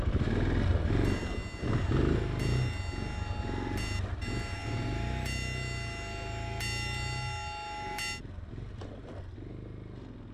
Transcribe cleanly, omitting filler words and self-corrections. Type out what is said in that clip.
(no speech)